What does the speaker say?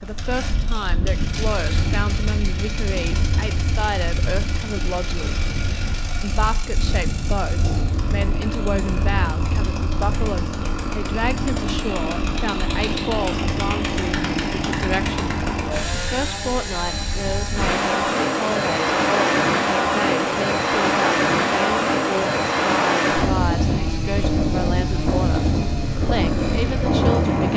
For the first time there exploded found among the rickeries 8-sided, earth-covered lodges, and basket-shaped boats made of interwoven boughs covered with buffalo skins. They dragged him to shore and found that 8 balls had gone through him in different directions. The first fortnight there was no mountain holiday to Walter, and his days nearly filled up with games, walks, rides, drives, and excursions by land and water. At length even the children began